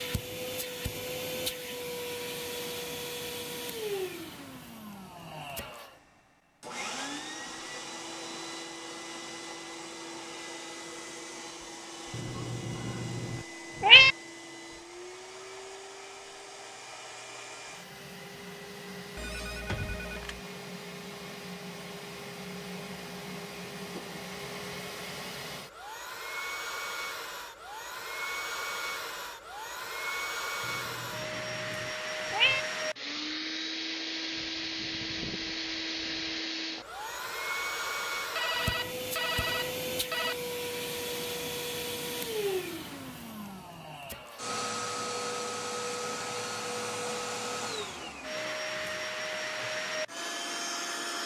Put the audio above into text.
(no speech)